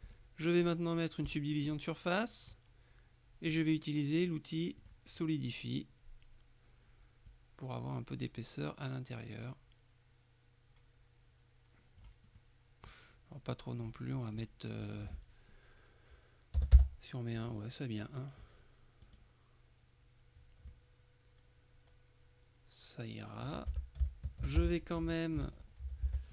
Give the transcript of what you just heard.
Je vais maintenant mettre une subdivision de surface et je vais utiliser l'outil Solidify pour avoir un peu d'épaisseur à l'intérieur. Pas trop non plus, on va mettre... si on met un, ouais, c'est bien. Hein. Ça ira. Je vais quand même